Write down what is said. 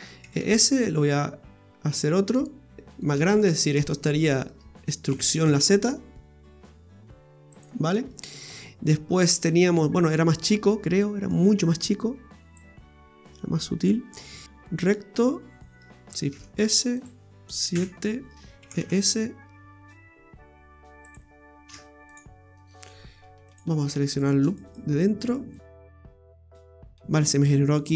Ese lo voy a hacer otro más grande, es decir, esto estaría instrucción la Z, ¿vale? Después teníamos, bueno, era más chico, creo, era mucho más chico, era más sutil. Recto, Shift S, 7, ES. Vamos a seleccionar el loop de dentro. Vale, se me generó aquí